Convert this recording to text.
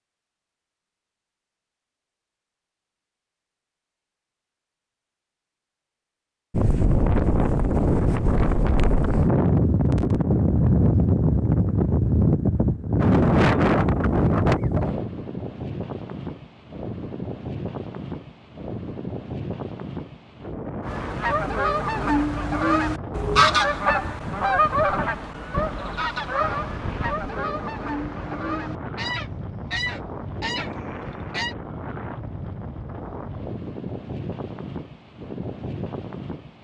(no speech)